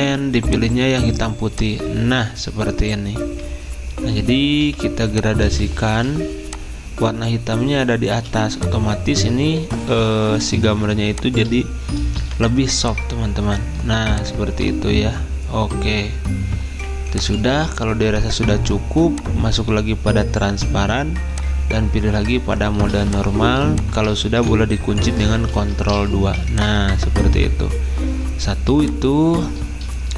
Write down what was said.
dipilihnya yang hitam putih. Nah, seperti ini. Nah, jadi kita gradasikan. Warna hitamnya ada di atas, otomatis ini si gambarnya itu jadi lebih soft teman-teman. Nah, seperti itu ya. Oke, itu sudah. Kalau dirasa sudah cukup, masuk lagi pada transparan dan pilih lagi pada mode normal. Kalau sudah boleh dikunci dengan Ctrl 2. Nah, seperti itu. Satu itu